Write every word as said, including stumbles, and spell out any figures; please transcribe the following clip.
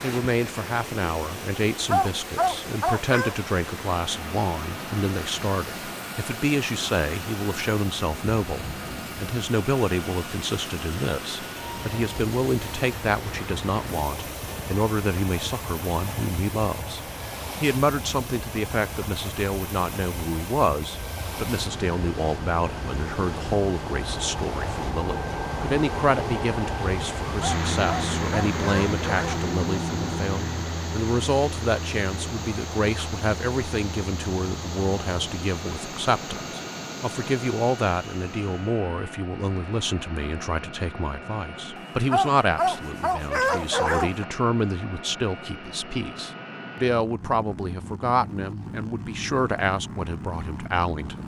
He remained for half an hour and ate some biscuits, and pretended to drink a glass of wine, and then they started. If it be as you say, he will have shown himself noble, and his nobility will have consisted in this, that he has been willing to take that which he does not want, in order that he may succor one whom he loves. He had muttered something to the effect that Missus Dale would not know who he was, but Missus Dale knew all about him and had heard the whole of Grace's story from Lily. Could any credit be given to Grace for her success, or any blame attached to Lily for her failure? And the result of that chance would be that Grace would have everything given to her that the world has to give with acceptance. I'll forgive you all that and a deal more if you will only listen to me and try to take my advice. But he was not absolutely bound to do so, and he determined that he would still keep his peace. Dale would probably have forgotten him, and would be sure to ask what had brought him to Allington.